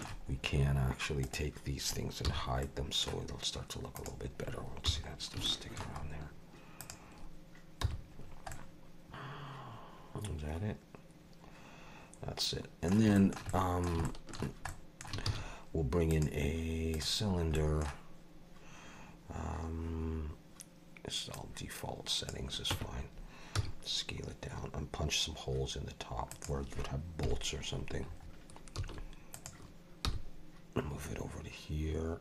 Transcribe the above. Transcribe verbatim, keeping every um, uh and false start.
we can actually take these things and hide them so it'll start to look a little bit better. Let's see that stuff sticking around there. Is that it? That's it. And then um, we'll bring in a cylinder. Um, it's all default settings is fine. Scale it down and punch some holes in the top where it would have bolts or something. Move it over to here